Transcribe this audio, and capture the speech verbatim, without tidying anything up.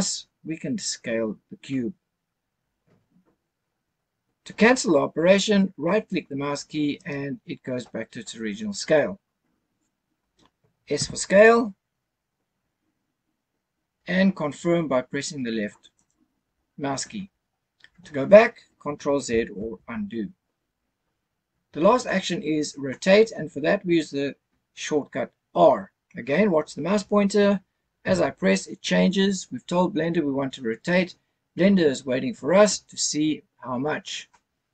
we can scale the cube. To cancel the operation, right-click the mouse key and it goes back to its original scale. S for scale, and confirm by pressing the left mouse key. To go back, control Z or undo. The last action is rotate, and for that we use the shortcut R. Again, watch the mouse pointer. As I press, it changes. We've told Blender we want to rotate. Blender is waiting for us to see how much.